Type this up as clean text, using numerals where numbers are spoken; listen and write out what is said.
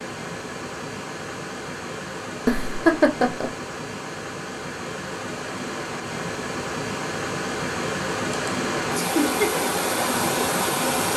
(no speech)